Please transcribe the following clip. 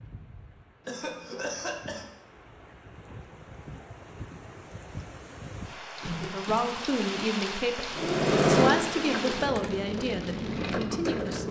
Eating the wrong food in the evening paper, so as to give the fellow the idea that he could continuously